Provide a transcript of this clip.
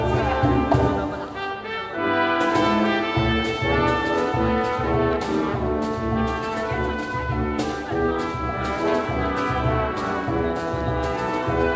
(no speech)